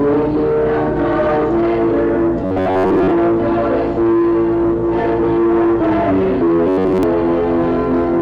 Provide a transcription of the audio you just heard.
(no speech)